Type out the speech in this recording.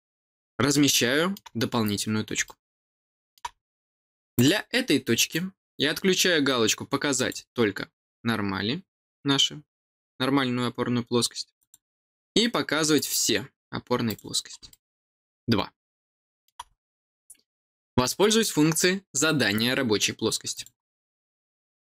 размещаю дополнительную точку. Для этой точки я отключаю галочку «Показать только нормали», нашу нормальную опорную плоскость, и показывать все опорные плоскости. 2. Воспользуюсь функцией задания рабочей плоскости.